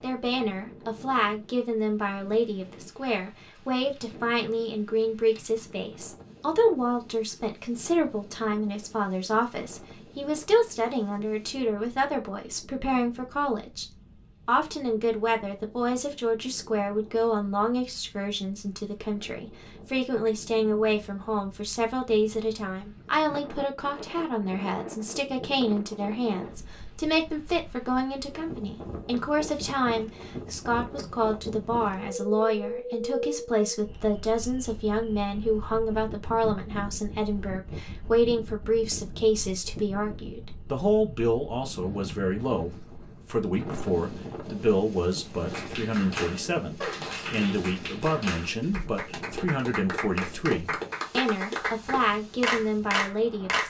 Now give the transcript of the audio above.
Their banner, a flag given them by Our Lady of the Square, waved defiantly in Green Breeks' face. Although Walter spent considerable time in his father's office, he was still studying under a tutor with other boys, preparing for college. Often in good weather the boys of George's Square would go on long excursions into the country, frequently staying away from home for several days at a time. I only put a cocked hat on their heads and stick a cane into their hands, to make them fit for going into company. In course of time Scott was called to the bar as a lawyer, and took his place with the dozens of young men who hung about the Parliament House in Edinburgh, waiting for briefs of cases to be argued. The Hall bill also was very low. For the week before, the bill was but 347, and the week above mentioned but 343. Banner, a flag given them by Our Lady of the